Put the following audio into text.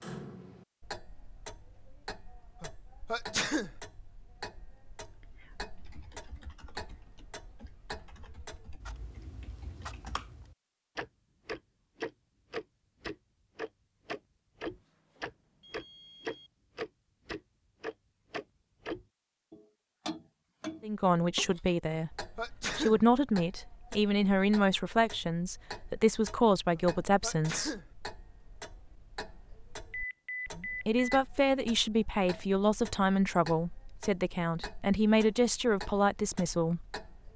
On which should be there. She would not admit, even in her inmost reflections, that this was caused by Gilbert's absence. "It is but fair that you should be paid for your loss of time and trouble," said the Count, and he made a gesture of polite dismissal.